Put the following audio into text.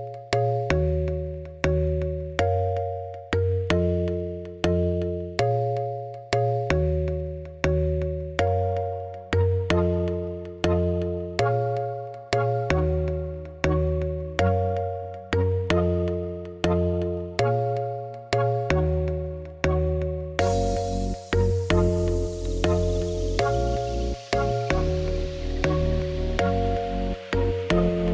(no speech)